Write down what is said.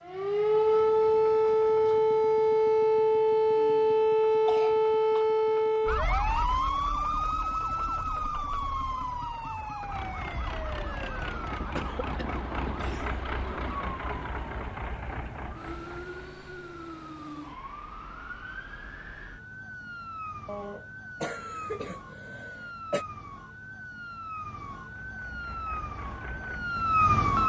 Mm.